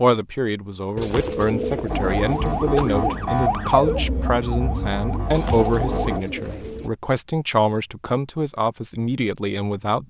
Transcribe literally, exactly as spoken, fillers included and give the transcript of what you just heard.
Before the period was over, Whitburn's secretary entered with a note in the college president's hand and over his signature, requesting Chalmers to come to his office immediately and without